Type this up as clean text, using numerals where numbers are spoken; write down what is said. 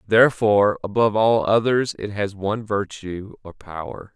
Therefore, above all others, it has one virtue or power.